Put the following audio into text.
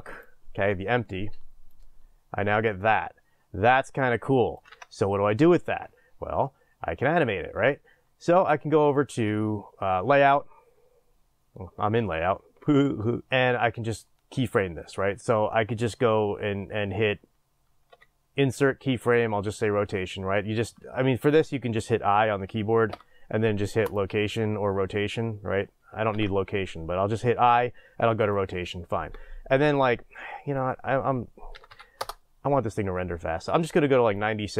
okay, the empty, I now get that. That's kind of cool. So what do I do with that? Well, I can animate it, right? So I can go over to layout. I'm in layout. And I can just keyframe this, right? So I could just go and hit insert keyframe. I'll just say rotation, right? I mean, for this, you can just hit I on the keyboard and then just hit location or rotation, right? I don't need location, but I'll just hit I and I'll go to rotation, fine. And then, like, you know, I want this thing to render fast. So I'm just going to go to like 96.